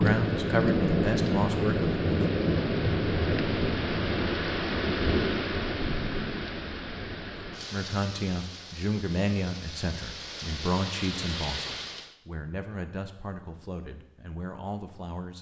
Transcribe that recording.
ground was covered with the best mosswork of the wood. Mercantia, Jungermania, etc., in broad sheets in Boston, where never a dust particle floated, and where all the flowers